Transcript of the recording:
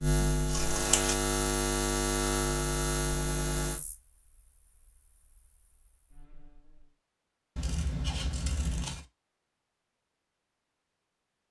(no speech)